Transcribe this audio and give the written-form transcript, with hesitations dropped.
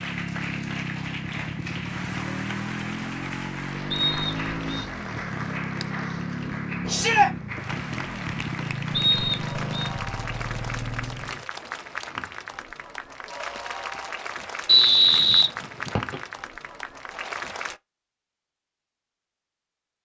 Shit!